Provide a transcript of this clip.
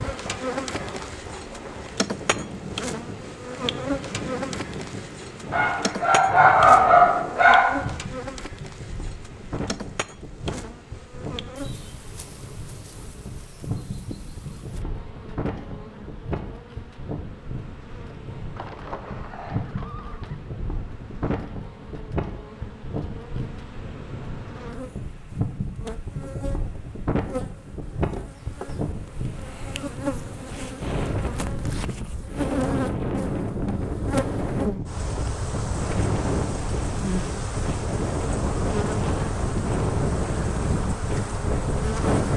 (no speech)